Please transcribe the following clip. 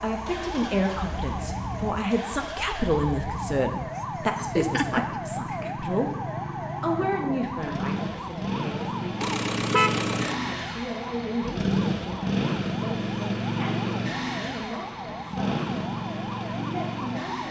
I affected an air of confidence, for I had sunk capital in the concern. That's businesslike, sunk capital. Oh, we're a new firm, Ida, said he carelessly. We are old indeed, replied Ida, but we're not so old.